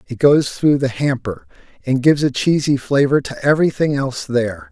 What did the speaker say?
It goes through the hamper and gives a cheesy flavor to everything else there.